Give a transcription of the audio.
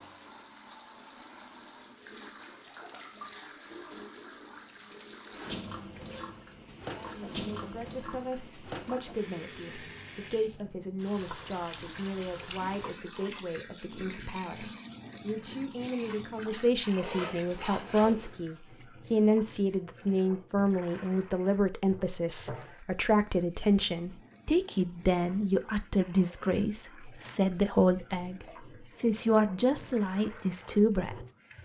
The Brachiosaurus, much good night, dear. The gate of his enormous jaws was nearly as wide as the gateway of the king's palace. Your two animated conversation this evening with Count Vronsky, he enunciated the name firmly and with deliberate emphasis, attracted attention. "Take it then, you utter disgrace," said the old hag, "since you are just like these two brats.